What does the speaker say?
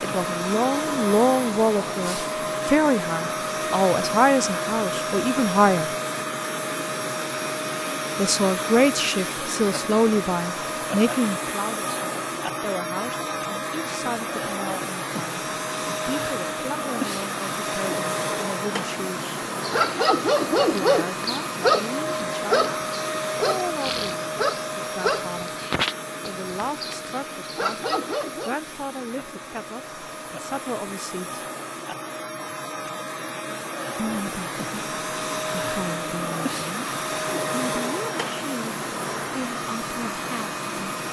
It was a long, long wall of earth, very high, oh, as high as a house, or even higher. They saw a great ship sail slowly by, making a cloud of smoke. There were houses on each side of the canal in the town. People were fluttering along over the pavement in their wooden shoes. When the last truck was passing, Grandfather lifted Cat up and sat her on the seat.